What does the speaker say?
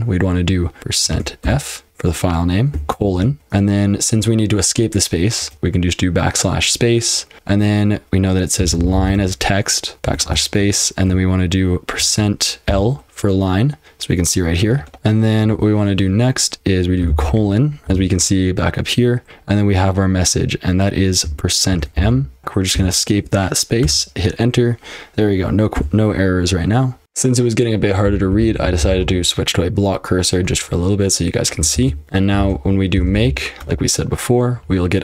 we'd want to do %f for the file name, colon, and then since we need to escape the space, we can just do \space, and then we know that it says line as text, \space, and then we want to do %l for line, so we can see right here. And then what we want to do next is we do colon, as we can see back up here, and then we have our message, and that is %m. We're just going to escape that space, hit enter. There we go, no errors right now. Since it was getting a bit harder to read, I decided to switch to a block cursor just for a little bit so you guys can see. And now when we do make, like we said before, we'll get